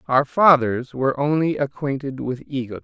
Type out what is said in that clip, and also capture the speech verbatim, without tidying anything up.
Our fathers were only acquainted with Egot.